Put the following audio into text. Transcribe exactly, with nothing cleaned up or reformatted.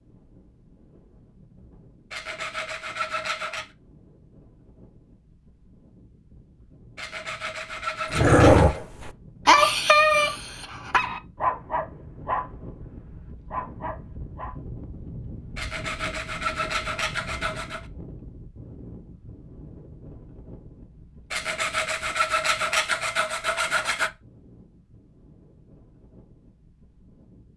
(no speech)